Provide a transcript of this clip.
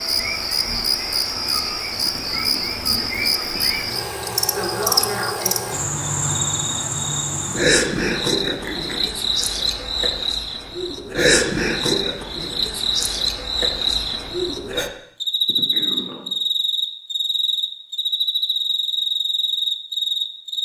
(no speech)